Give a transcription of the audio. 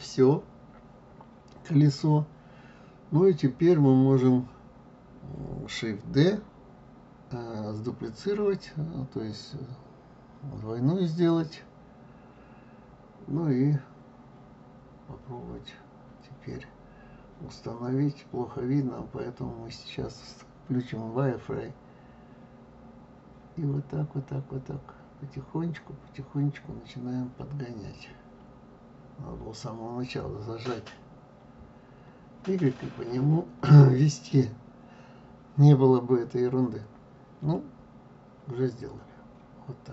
все колесо. Ну и теперь мы можем Shift-D сдуплицировать, то есть двойную сделать. Ну и попробовать теперь установить. Плохо видно, поэтому мы сейчас включим Wireframe. И вот так потихонечку начинаем подгонять. Надо было с самого начала зажать Y и по нему вести. Не было бы этой ерунды. Ну, уже сделали. Вот так.